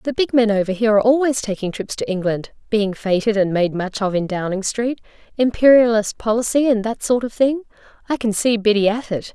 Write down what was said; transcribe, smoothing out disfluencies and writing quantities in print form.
The big men over here are always taking trips to England, being feted and made much of in Downing Street, imperialist policy and that sort of thing. I can see Biddy at it.